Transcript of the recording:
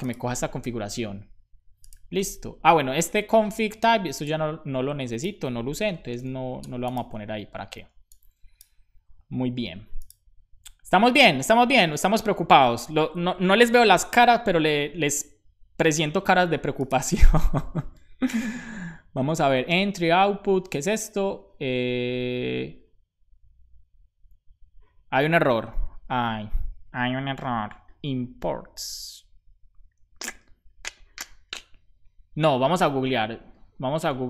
que me coja esta configuración. Listo. Ah, bueno, este config type, esto ya no lo necesito, no lo usé, entonces no lo vamos a poner ahí. ¿Para qué? Muy bien. Estamos bien, estamos preocupados. No les veo las caras, pero les presiento caras de preocupación. Vamos a ver, entry, output, ¿qué es esto? Hay un error. Hay un error. Imports. No, vamos a googlear.